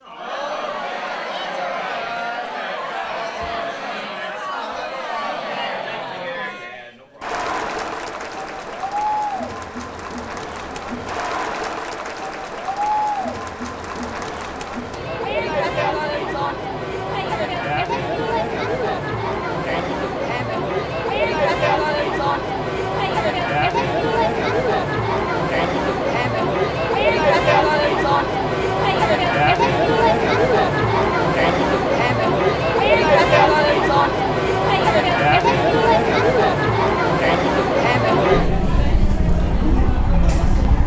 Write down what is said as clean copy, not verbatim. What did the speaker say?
(no speech)